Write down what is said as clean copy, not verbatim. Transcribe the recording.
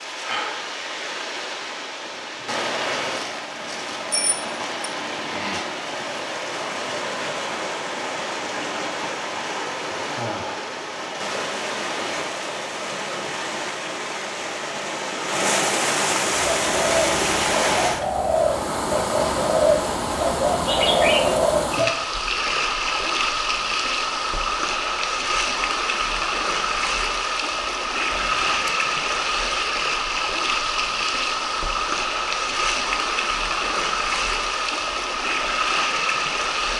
(no speech)